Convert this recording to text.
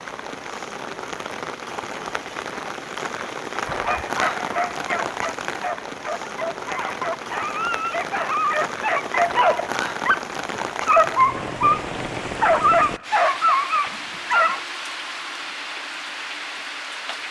(no speech)